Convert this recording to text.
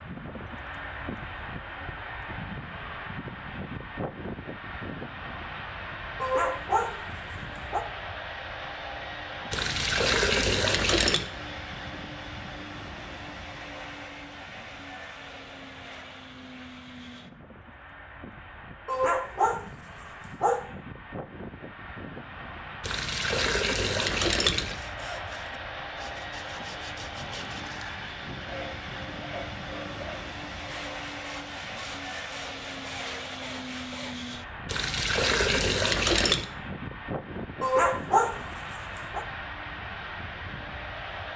(no speech)